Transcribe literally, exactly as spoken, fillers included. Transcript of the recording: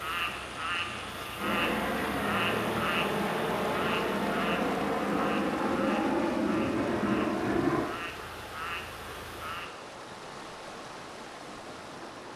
(no speech)